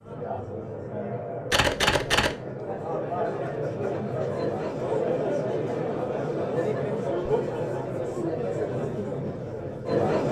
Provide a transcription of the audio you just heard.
(no speech)